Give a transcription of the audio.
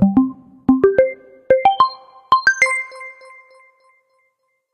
(no speech)